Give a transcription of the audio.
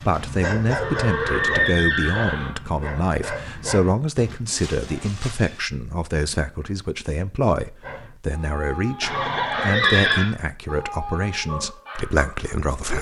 But they will never be tempted to go beyond common life, so long as they consider the imperfection of those faculties which they employ, their narrow reach, and their inaccurate operations. Blankly and rather